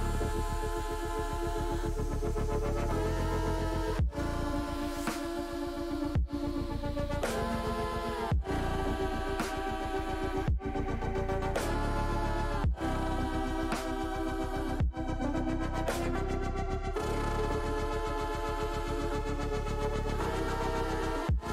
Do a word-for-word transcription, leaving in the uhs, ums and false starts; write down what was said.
(no speech)